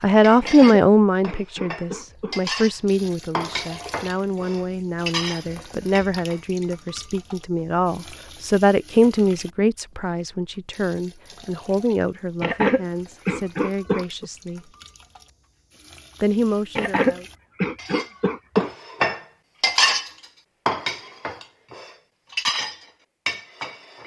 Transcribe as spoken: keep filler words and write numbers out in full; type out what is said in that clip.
I had often in my own mind pictured this, my first meeting with Alicia, now in one way, now in another, but never had I dreamed of her speaking to me at all, so that it came to me as a great surprise when she turned, and holding out her lovely hands, said very graciously. Then he motioned her out.